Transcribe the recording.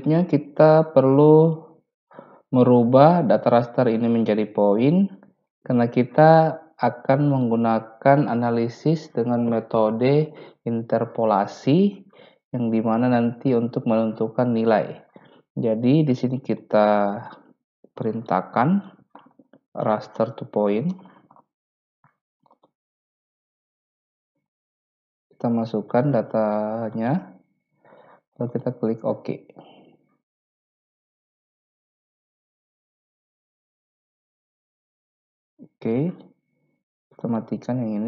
Kita perlu merubah data raster ini menjadi poin karena kita akan menggunakan analisis dengan metode interpolasi yang dimana nanti untuk menentukan nilai. Jadi di sini kita perintahkan raster to point. Kita masukkan datanya, lalu kita klik OK. Oke, kita matikan yang ini.